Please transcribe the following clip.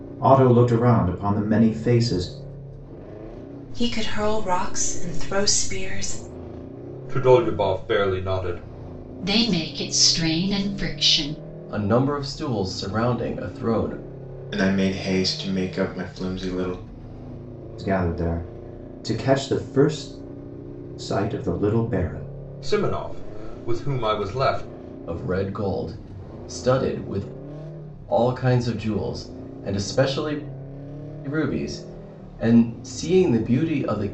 Otto looked around upon the many faces. He could hurl rocks and throw spears. Trudolyubov barely nodded. They make it strain and friction. A number of stools surrounding a throne. And I made haste to make up my flimsy little... gathered there, to catch the first sight of the little baron. Simonov, with whom I was left. Of red gold, studded with all kinds of jewels, and especially rubies, and seeing the beauty of the